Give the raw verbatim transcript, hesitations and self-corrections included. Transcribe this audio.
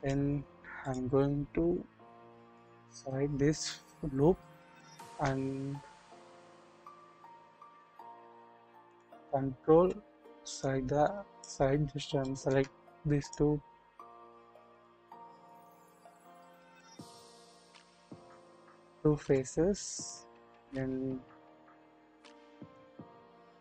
Then I'm going to select this loop and control select the side distance, select these two, two faces, then